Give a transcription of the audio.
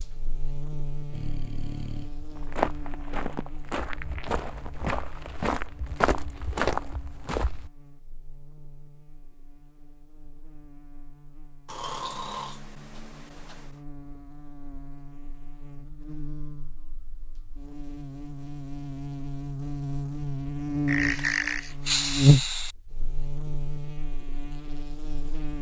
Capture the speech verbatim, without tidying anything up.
(no speech)